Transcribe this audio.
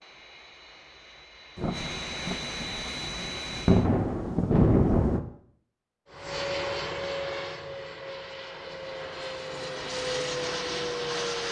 (no speech)